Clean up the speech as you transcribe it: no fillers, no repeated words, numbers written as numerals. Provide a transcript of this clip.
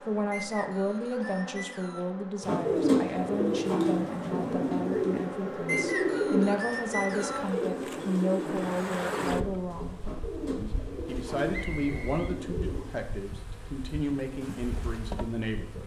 For when I sought worldly adventures for worldly desires, I ever achieved them and had the better in every place. And never was I discomfort from no quarrel right or wrong. He decided to leave one of the two detectives to continue making inquiries in the neighborhood.